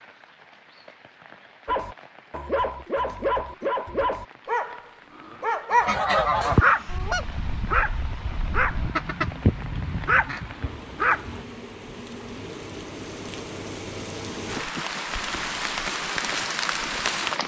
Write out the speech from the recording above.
(no speech)